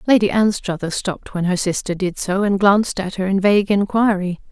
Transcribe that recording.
Lady Anstruther stopped when her sister did so, and glanced at her in vague inquiry.